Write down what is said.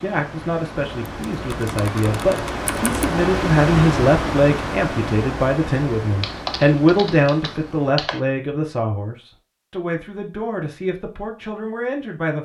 Jack was not especially pleased with this idea, but he submitted to having his left leg amputated by the Tin Woodman, and whittled down to fit the left leg of the Sawhorse. To wait through the door to see if the poor children were injured by the